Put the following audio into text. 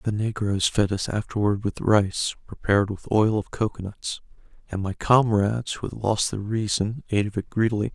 The negroes fed us afterward with rice, prepared with oil of coconuts, and my comrades, who had lost their reason, ate of it greedily.